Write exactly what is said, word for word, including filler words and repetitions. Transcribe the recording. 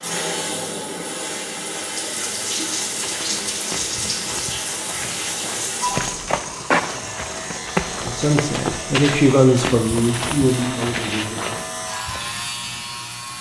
Sunset. I think she runs from Wood.